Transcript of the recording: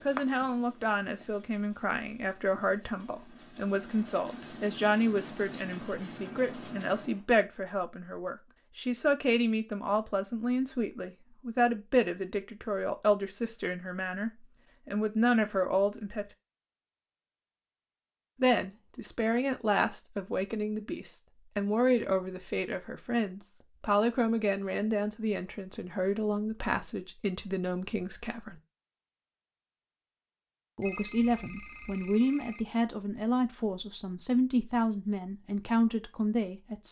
Cousin Helen looked on as Phil came in crying after a hard tumble, and was consoled, as Johnny whispered an important secret, and Elsie begged for help in her work. She saw Katie meet them all pleasantly and sweetly, without a bit of the dictatorial elder sister in her manner, and with none of her old impetuosity. Then, despairing at last of wakening the beast, and worried over the fate of her friends, Polychrome again ran down to the entrance and hurried along the passage into the Gnome King's cavern. August 11, when William, at the head of an allied force of some 70,000 men, encountered Condé at